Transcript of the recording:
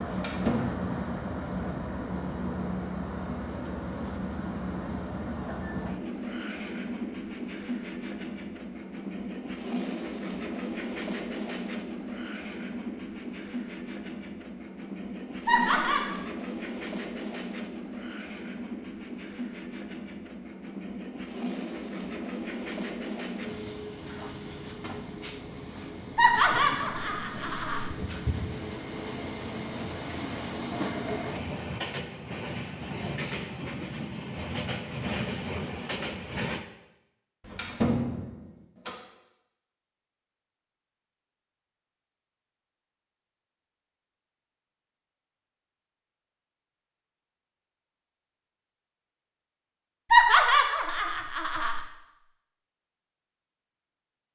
(no speech)